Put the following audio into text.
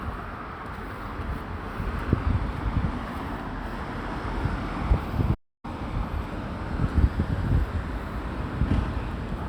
(no speech)